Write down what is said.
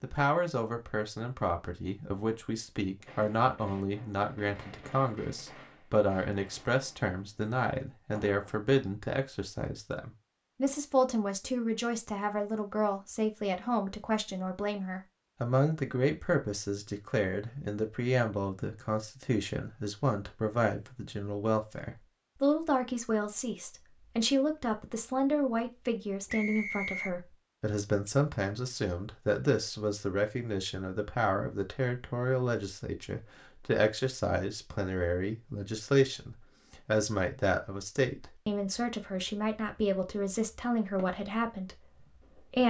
The powers over person and property of which we speak are not only not granted to Congress, but are in express terms denied, and they are forbidden to exercise them. Mrs. Fulton was too rejoiced to have her little girl safely at home to question or blame her. Among the great purposes declared in the preamble of the Constitution is one to provide for the general welfare. The little darky's wails ceased, and she looked up at the slender white figure standing in front of her. It has been sometimes assumed that this was the recognition of the power of the territorial legislature to exercise plenary legislation, as might that of a state. In search of her, she might not be able to resist telling her what had happened.